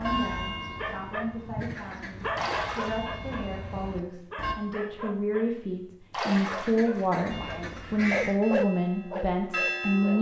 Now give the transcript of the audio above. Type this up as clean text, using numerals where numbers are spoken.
Sometimes Joplin decided families to rest their hair fall loose and dipped her weary feet in the cool water when an old woman bent and leaning